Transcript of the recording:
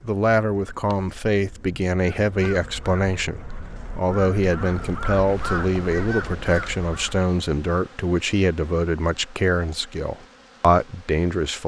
The latter, with calm faith, began a heavy explanation. Although he had been compelled to leave a little protection of stones and dirt to which he had devoted much care and skill. Hot, dangerous